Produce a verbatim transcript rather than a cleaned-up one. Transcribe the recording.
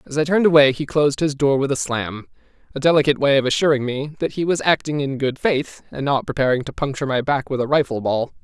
As I turned away, he closed his door with a slam, a delicate way of assuring me that he was acting in good faith and not preparing to puncture my back with a rifle ball.